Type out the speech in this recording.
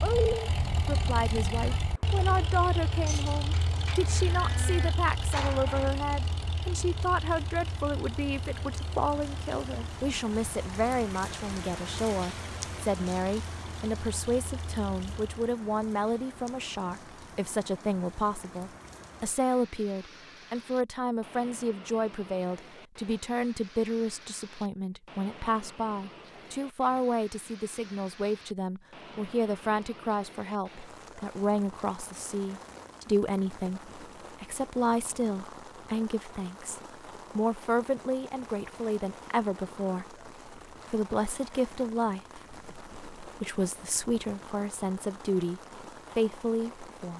"Oh," replied his wife, "when our daughter came home, did she not see the pack saddle over her head? And she thought how dreadful it would be if it were to fall and kill her." "We shall miss it very much when we get ashore," said Mary, in a persuasive tone which would have won Melody from a shark, if such a thing were possible. A sail appeared, and for a time a frenzy of joy prevailed, to be turned to bitterest disappointment when it passed by, too far away to see the signals waved to them or hear the frantic cries for help that rang across the sea, to do anything, except lie still and give thanks, more fervently and gratefully than ever before, for the blessed gift of life, which was the sweeter for a sense of duty faithfully performed.